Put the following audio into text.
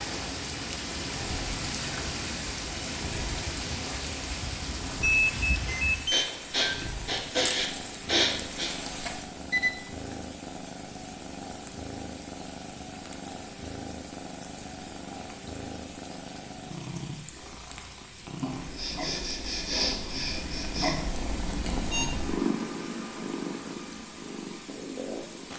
(no speech)